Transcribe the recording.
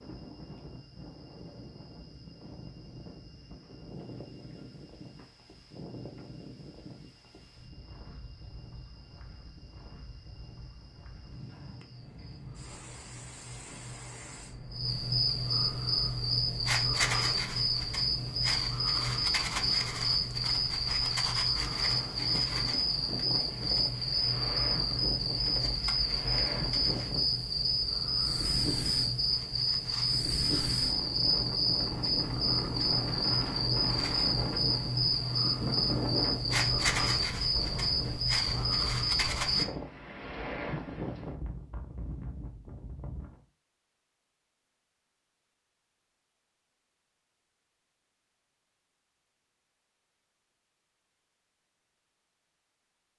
(no speech)